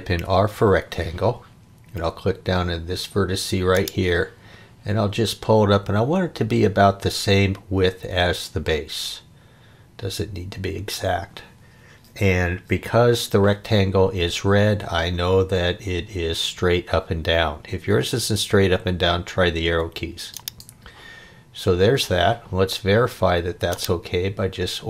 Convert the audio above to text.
in R for rectangle, and I'll click down in this vertex right here, and I'll just pull it up, and I want it to be about the same width as the base. Doesn't need to be exact. And because the rectangle is red, I know that it is straight up and down. If yours isn't straight up and down, try the arrow keys. So there's that. Let's verify that that's okay by just